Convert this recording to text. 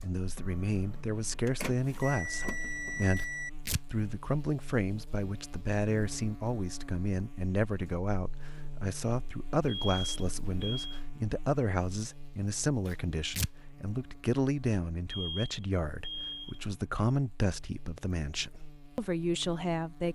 In those that remained, there was scarcely any glass, and through the crumbling frames by which the bad air seemed always to come in and never to go out, I saw through other glassless windows into other houses in a similar condition, and looked giddily down into a wretched yard, which was the common dust heap of the mansion. You shall have, they